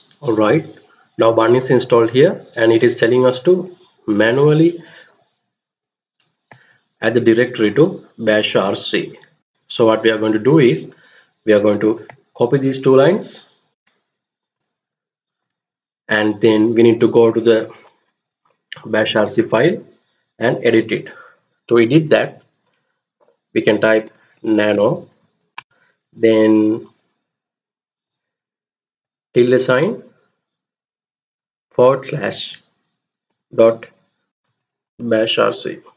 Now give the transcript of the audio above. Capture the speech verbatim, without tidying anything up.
All right, now Barney is installed here, and it is telling us to manually add the directory to bash R C. So what we are going to do is we are going to copy these two lines, and then we need to go to the bash R C file and edit it. To edit that, we can type nano, then tilde sign forward slash dot bash R C.